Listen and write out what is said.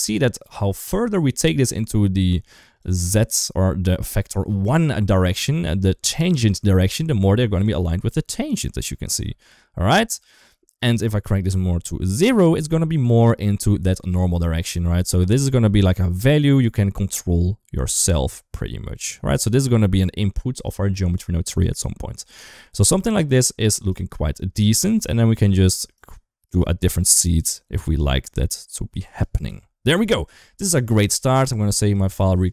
see that how further we take this into the z or the factor 1 direction, the tangent direction, the more they're going to be aligned with the tangent, as you can see. All right. And if I crank this more to 0, it's going to be more into that normal direction, right? So this is going to be like a value you can control yourself pretty much, right? So this is going to be an input of our geometry node 3 at some point. So something like this is looking quite decent. And then we can just do a different seed if we like that to be happening. There we go. This is a great start. I'm going to save my file